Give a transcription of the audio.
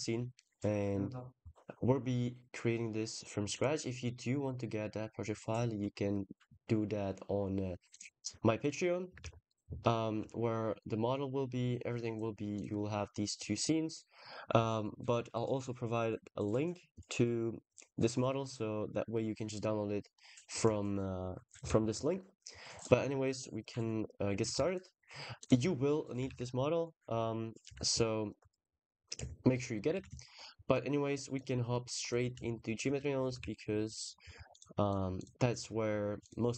scene, and we'll be creating this from scratch. If you do want to get that project file, you can do that on my Patreon, where the model will be, everything will be, you will have these two scenes, but I'll also provide a link to this model, so that way you can just download it from this link. But anyways, we can get started. You will need this model, so make sure you get it. But anyways, we can hop straight into geometry nodes, because that's where most